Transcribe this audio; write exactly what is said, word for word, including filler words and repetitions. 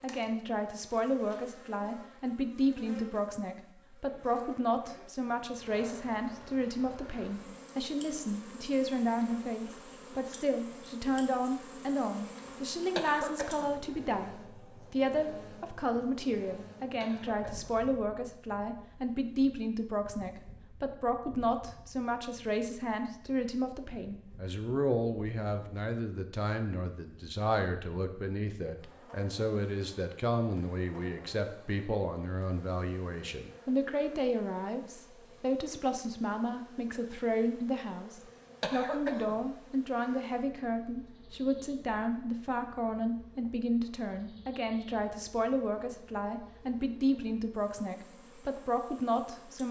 again he tried to spoil the work as a fly and bit deeply into Brok's neck, but Brok would not so much as raise his hand to rid him of the pain. As she listened the tears ran down her face, but still she turned on and on. The shilling licence collar to be done, the other of coloured material. Again he tried to spoil the work as a fly and bit deeply into Brok's neck, but Brok would not so much as raise his hand to rid him of the pain. As a rule we have neither the time nor the desire to look beneath it, and so it is that commonly we accept people on their own valuation. When the great day arrives, Lotus Blossom's mamma makes a throne in the house. Locking the door and drawing the heavy curtain, she would sit down in the far corner and begin to turn. Again he tried to spoil the work as a fly and bit deeply into Brok's neck, but Brok would not so